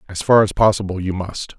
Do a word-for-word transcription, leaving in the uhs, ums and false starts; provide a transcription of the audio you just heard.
As far as possible, you must.